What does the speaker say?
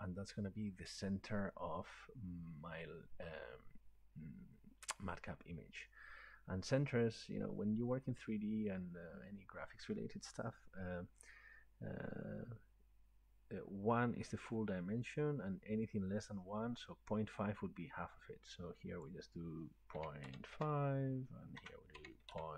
and that's going to be the center of my matcap image. And centers, you know, when you work in 3D and any graphics related stuff, one is the full dimension, and anything less than 1, so 0.5 would be half of it. So here we just do 0.5, and here we do 0.5.